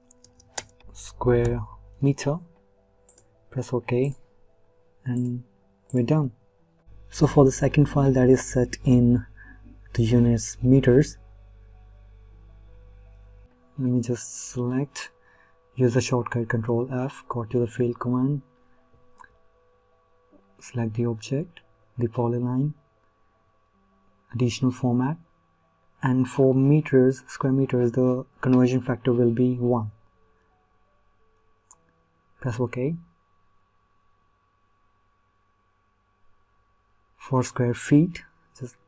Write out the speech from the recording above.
square meter, press OK, and we're done. So for the second file that is set in the units meters, let me just select, use the shortcut Ctrl F, go to the field command, select the object, the polyline, additional format, and for meters, square meters, the conversion factor will be 1. Press OK. For square feet, just